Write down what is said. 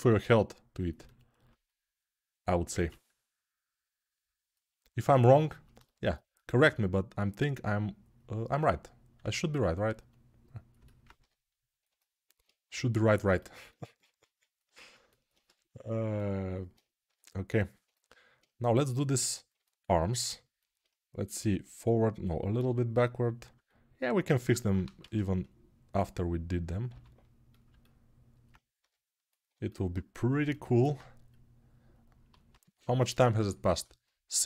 for your health to eat, I would say. If I'm wrong, yeah, correct me, but I think I'm right. I should be right? Should be right. Okay. Now let's do this arms. Let's see, forward, no, a little bit backward. Yeah, we can fix them even after we did them. It will be pretty cool. How much time has it passed?